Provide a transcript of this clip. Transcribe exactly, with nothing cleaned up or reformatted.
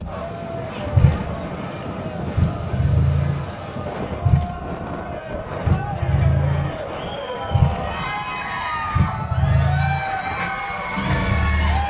(no speech)